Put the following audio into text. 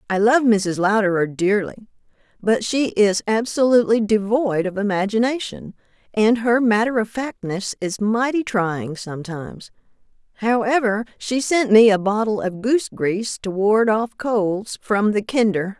I love Mrs. Louderer dearly, but she is absolutely devoid of imagination, and her matter-of-factness is mighty trying sometimes. However, she sent me a bottle of goose grease to ward off colds from the kinder